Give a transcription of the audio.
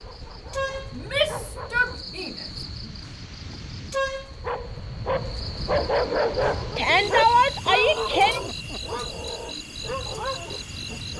Mr. Penis. 10 hours? Are you kidding?